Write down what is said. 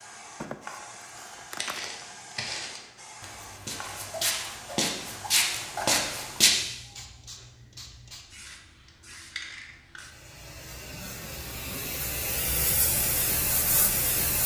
(no speech)